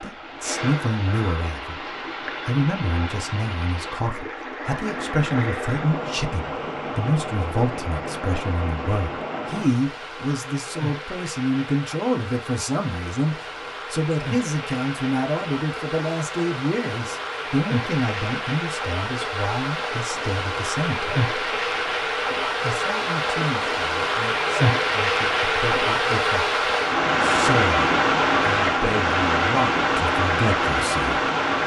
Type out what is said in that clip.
Sneaking new arrival. I remember him just now in his coffin. Had the expression of a frightened chicken, the most revolting expression in the world. He was the sole person in control of it for some reason, so that his accounts were not audited for the last 8 years. The only thing I don't understand is why he stayed at the cemetery. A slightly tinged so I beg you not to forget yourself.